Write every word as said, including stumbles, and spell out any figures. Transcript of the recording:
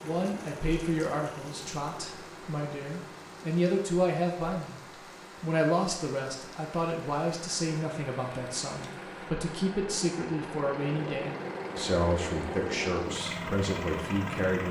One, I paid for your articles, Trot, my dear, and the other two I have by me. When I lost the rest, I thought it wise to say nothing about that sum, but to keep it secretly for a rainy day. Sales from thick shirts, principally few carried